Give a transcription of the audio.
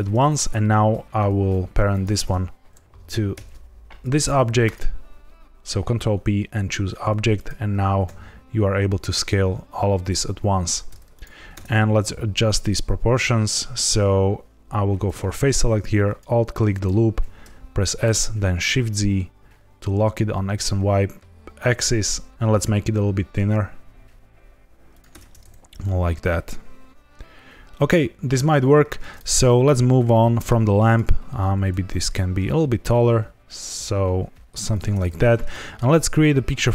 at once, and now I will parent this one to this object. So Control P and choose object, and now you are able to scale all of this at once. And let's adjust these proportions. So I will go for face select here, alt click the loop, press S, then Shift Z to lock it on X and Y axis, and let's make it a little bit thinner, like that. Okay, this might work, so let's move on from the lamp. Maybe this can be a little bit taller, so something like that. And let's create a picture